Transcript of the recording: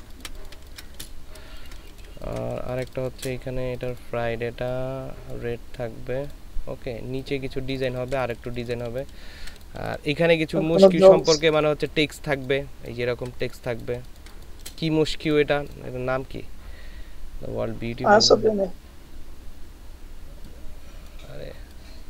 আর আরেকটা হচ্ছে এখানে এটার ফ্রাইডেটা রেড থাকবে ওকে নিচে কিছু ডিজাইন হবে আর একটু ডিজাইন হবে আর এখানে কিছু মুশকিল সম্পর্কে মানে হচ্ছে টেক্সট থাকবে এই যে এরকম টেক্সট থাকবে কি মুশকিল এটা এর নাম কি দ্য ওয়ার্ল্ড বিউটিফুল আরে